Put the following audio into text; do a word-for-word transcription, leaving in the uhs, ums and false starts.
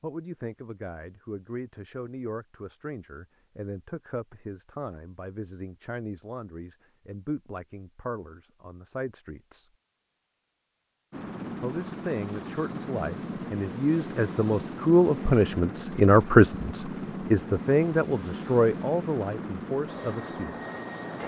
What would you think of a guide who agreed to show New York to a stranger and then took up his time by visiting Chinese laundries and boot-blacking parlors on the side streets? Well, this thing that shortens life and is used as the most cruel of punishments in our prisons is the thing that will destroy all the life and force of a student.